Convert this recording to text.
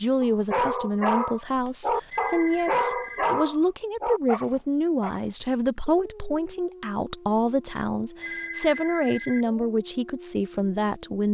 Julia was accustomed in her uncle's house, and yet it was looking at the river with new eyes to have the poet pointing out all the towns, 7 or 8 in number, which he could see from that window.